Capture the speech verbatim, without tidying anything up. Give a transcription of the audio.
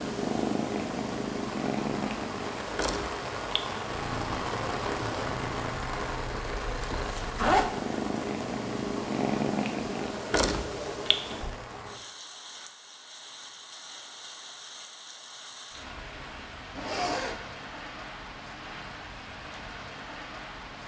(no speech)